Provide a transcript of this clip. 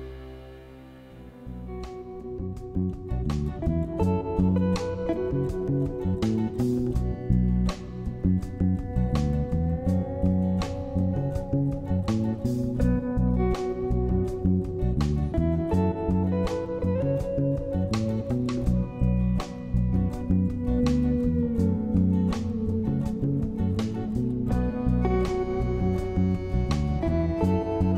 (no speech)